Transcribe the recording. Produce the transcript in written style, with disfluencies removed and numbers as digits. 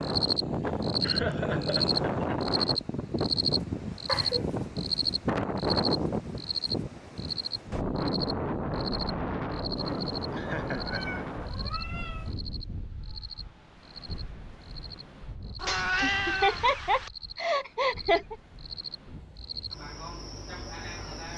(no speech)